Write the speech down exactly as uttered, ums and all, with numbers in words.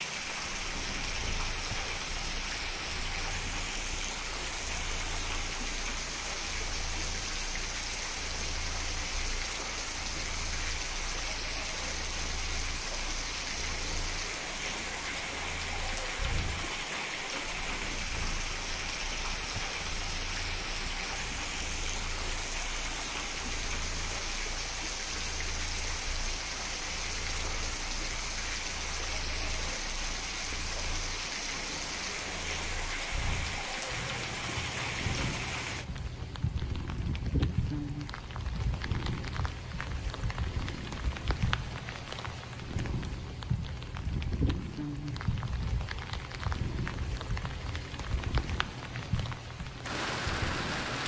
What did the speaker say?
(no speech)